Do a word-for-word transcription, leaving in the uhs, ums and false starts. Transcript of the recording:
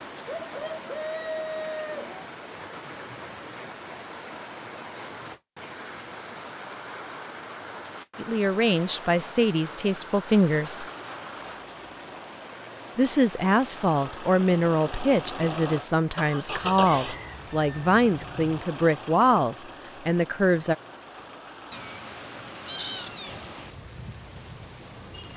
Arranged by Sadie's tasteful fingers. This is asphalt, or mineral pitch as it is sometimes called. Like vines cling to brick walls, and the curves are